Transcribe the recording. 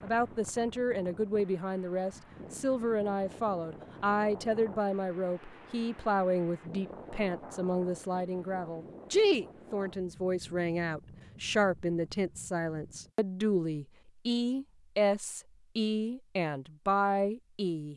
About the center and a good way behind the rest, Silver and I followed, I tethered by my rope, he plowing with deep pants among the sliding gravel. "Gee!" Thornton's voice rang out, sharp in the tense silence. A dually, E-S-E and by E.